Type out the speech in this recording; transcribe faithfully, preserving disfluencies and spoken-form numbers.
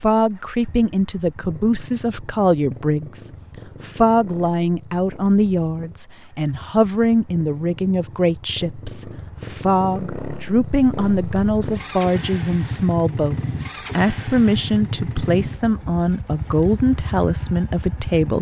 fog creeping into the cabooses of collier brigs, fog lying out on the yards and hovering in the rigging of great ships, fog drooping on the gunwales of barges and small boats. Ask permission to place them on a golden talisman of a table